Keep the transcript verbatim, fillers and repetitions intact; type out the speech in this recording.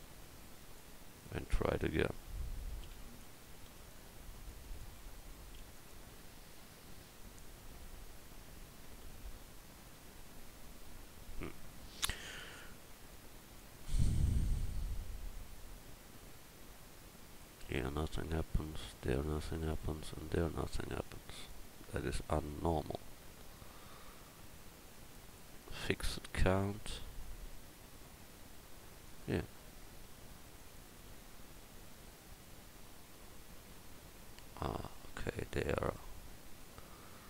And try it again. Hmm. Here nothing happens, there nothing happens, and there nothing happens. That is unnormal. Fixed count. Yeah. Ah, okay, there.